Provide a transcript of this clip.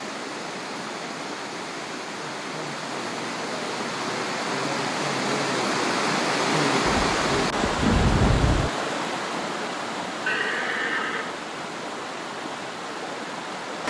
(no speech)